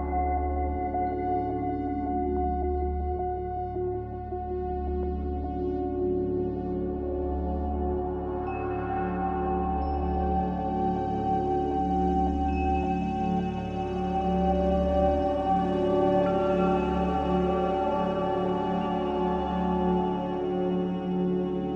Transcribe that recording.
(no speech)